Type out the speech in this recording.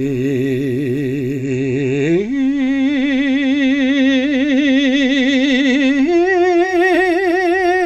(no speech)